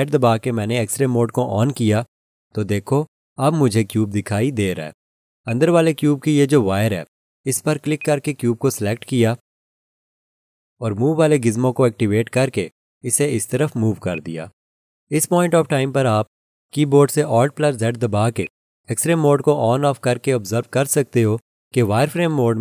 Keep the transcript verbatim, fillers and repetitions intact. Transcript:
दबा के मैंने एक्सरे मोड को ऑन किया तो देखो अब मुझे क्यूब दिखाई दे रहा है। अंदर वाले क्यूब की ये जो वायर है इस पर क्लिक करके क्यूब को सिलेक्ट किया और मूव वाले गिज़्मो को एक्टिवेट करके इसे इस तरफ मूव कर दिया। इस पॉइंट ऑफ टाइम पर आप कीबोर्ड से ऑल्ट प्लस जेड दबा के एक्सरे मोड को ऑन ऑफ करके ऑब्जर्व कर सकते हो कि वायर फ्रेम मोड